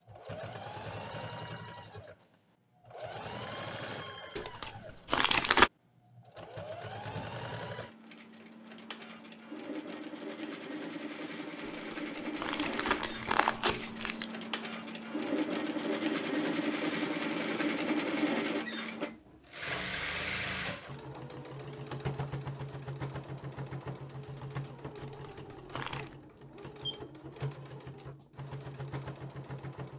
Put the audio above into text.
(no speech)